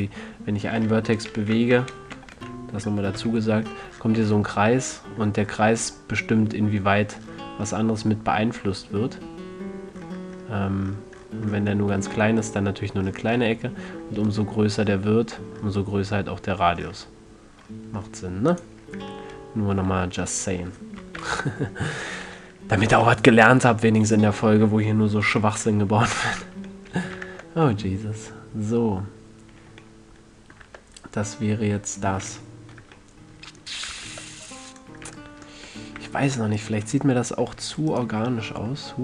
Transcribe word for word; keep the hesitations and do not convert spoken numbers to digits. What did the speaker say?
Wenn ich einen Vertex bewege, das nochmal dazu gesagt, kommt hier so ein Kreis und der Kreis bestimmt, inwieweit was anderes mit beeinflusst wird. Ähm, und wenn der nur ganz klein ist, dann natürlich nur eine kleine Ecke. Und umso größer der wird, umso größer halt auch der Radius. Macht Sinn, ne? Nur nochmal just saying. Damit ihr auch was gelernt habt, wenigstens in der Folge, wo hier nur so Schwachsinn gebaut wird. Oh, Jesus. So. Das wäre jetzt das. Ich weiß noch nicht, vielleicht sieht mir das auch zu organisch aus.